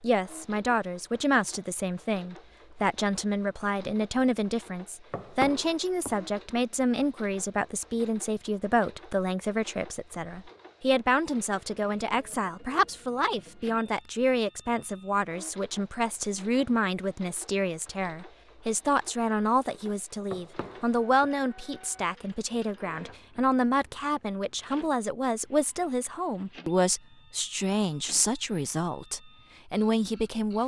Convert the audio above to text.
"Yes, my daughters, which amounts to the same thing," that gentleman replied in a tone of indifference, then changing the subject made some inquiries about the speed and safety of the boat, the length of her trips, etc. He had bound himself to go into exile, perhaps for life, beyond that dreary expanse of waters which impressed his rude mind with mysterious terror. His thoughts ran on all that he was to leave, on the well-known peat stack and potato ground, and on the mud cabin which, humble as it was still his home. It was strange, such a result. And when he became well